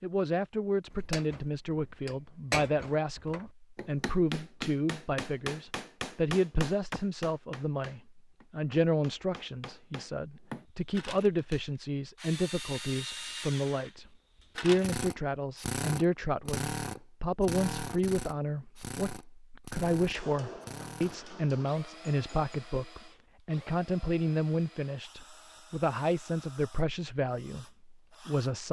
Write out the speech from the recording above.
It was afterwards pretended to Mr. Wickfield, by that rascal, and proved too, by figures, that he had possessed himself of the money, on general instructions, he said, to keep other deficiencies and difficulties from the light. Dear Mr. Traddles, and dear Trotwood, Papa once free with honor, what could I wish for? Dates and amounts in his pocket-book, and contemplating them when finished, with a high sense of their precious value, was a